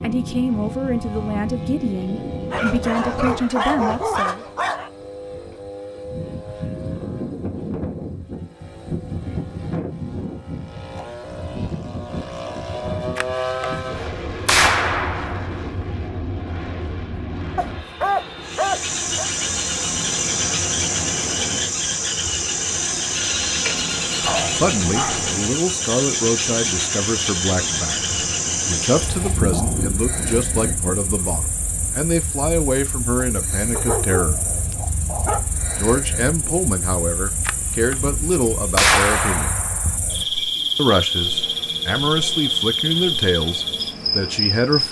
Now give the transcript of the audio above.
And he came over into the land of Gideon, and began to preach unto them also. Suddenly, the little scarlet roachide discovers her black back, which up to the present had looked just like part of the bottom, and they fly away from her in a panic of terror. George M. Pullman, however, cared but little about their opinion. The rushes, amorously flickering their tails, that she had her